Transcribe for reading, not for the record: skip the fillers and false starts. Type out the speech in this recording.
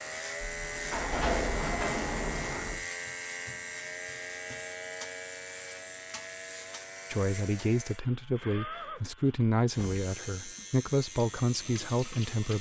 Joy that he gazed attentively and scrutinizingly at her. Nicholas Bolkonsky's health and temper